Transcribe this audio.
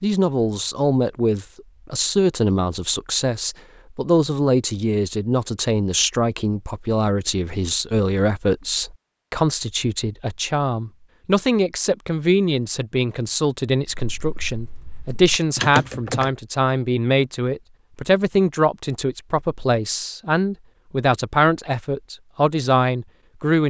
These novels all met with a certain amount of success, but those of later years did not attain the striking popularity of his earlier efforts. Constituted a charm. Nothing except convenience had been consulted in its construction. Additions had from time to time been made to it, but everything dropped into its proper place, and, without apparent effort or design, grew